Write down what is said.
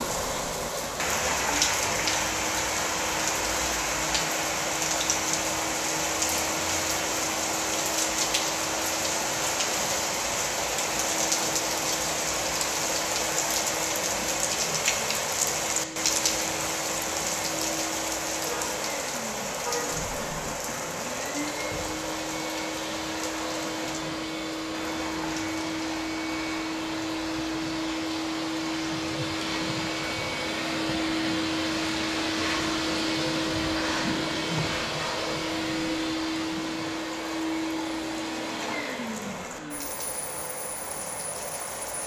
(no speech)